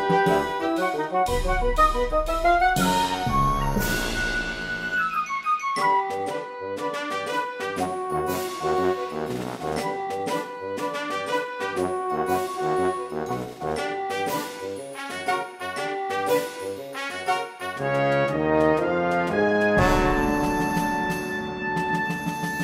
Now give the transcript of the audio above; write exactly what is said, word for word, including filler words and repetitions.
(no speech)